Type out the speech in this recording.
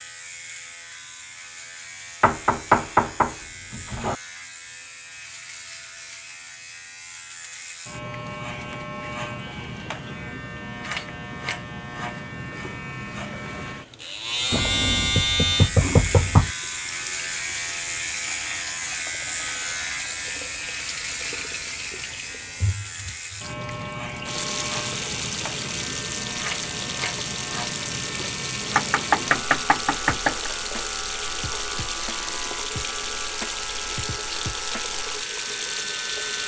(no speech)